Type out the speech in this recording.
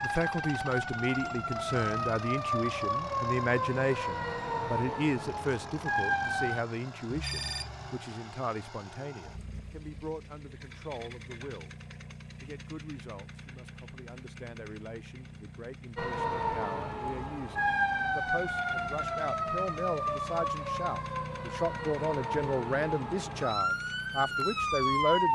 The faculties most immediately concerned are the intuition and the imagination, but it is at first difficult to see how the intuition, which is entirely spontaneous, can be brought under the control of the will. To get good results, we must properly understand our relation to the great impersonal power we are using. The post had rushed out pell-mell at the sergeant's shout. The shot brought on a general random discharge, after which they reloaded